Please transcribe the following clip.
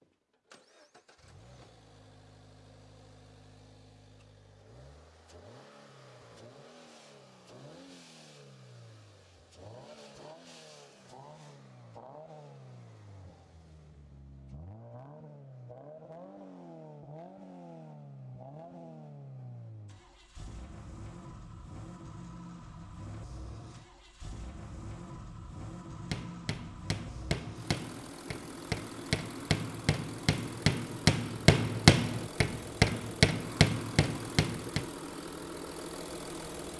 (no speech)